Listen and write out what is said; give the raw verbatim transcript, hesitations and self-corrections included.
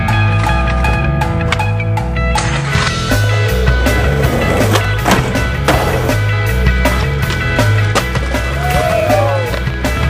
(no speech)